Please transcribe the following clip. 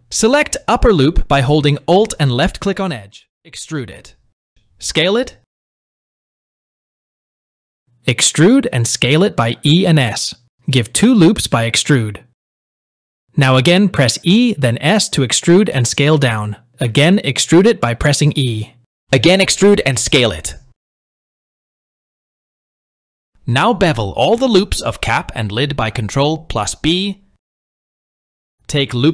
Select upper loop by holding Alt and left-click on edge. Extrude it. Scale it. Extrude and scale it by E and S. Give 2 loops by extrude. Now again press E, then S to extrude and scale down. Again extrude it by pressing E. Again extrude and scale it. Now bevel all the loops of cap and lid by Ctrl+B. Take loop